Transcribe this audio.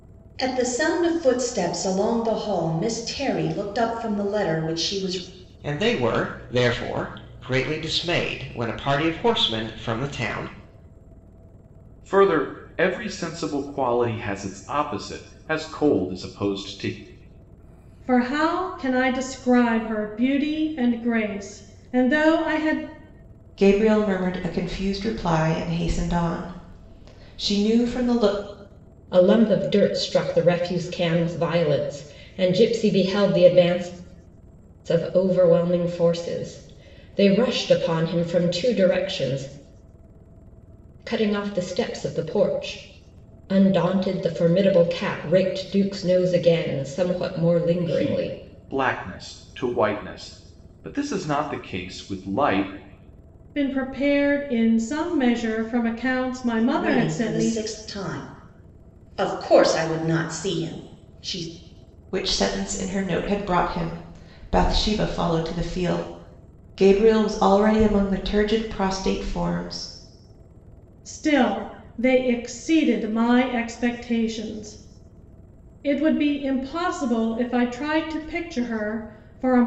At the sound of footsteps along the hall, Miss Terry looked up from the letter which she was reading. And they were, therefore, greatly dismayed when a party of horsemen from the town. Further, every sensible quality has its opposite, as cold is opposed to heat. For how can I describe her beauty and grace? And though I had... Gabriel murmured a confused reply and hastened on. She knew from the look... A lump of dirt struck the refuse can with violence, and Gypsy beheld the advance of overwhelming forces. They rushed upon him from 2 directions, cutting off the steps of the porch. Undaunted, the formidable cat raked Duke's nose again, somewhat more lingeringly. Blackness to whiteness. But this is not the case with light. Been prepared in some measure from accounts my mother had sent me. The 6th time. Of course I would not see him. Which sentence in her note had brought him. Bathsheba followed to the field. Gabriel was already among the turgid prostate forms. Still, they exceeded my expectations. It would be impossible if I tried to picture her for a